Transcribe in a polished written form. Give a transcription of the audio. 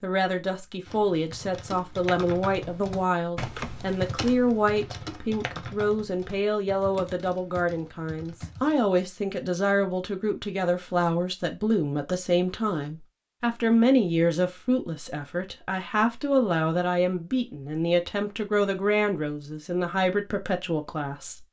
The rather dusky foliage sets off the lemon white of the wild, and the clear white, pink, rose, and pale yellow of the double garden kinds. I always think it desirable to group together flowers that bloom at the same time. After many years of fruitless effort, I have to allow that I am beaten in the attempt to grow the grand Roses in the hybrid perpetual class.